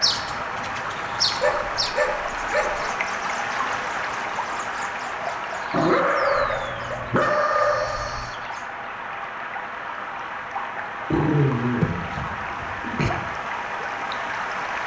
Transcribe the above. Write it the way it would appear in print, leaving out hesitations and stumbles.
(no speech)